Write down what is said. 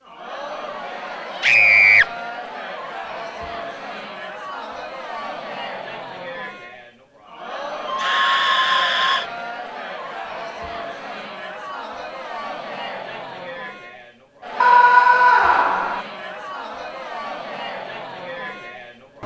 (no speech)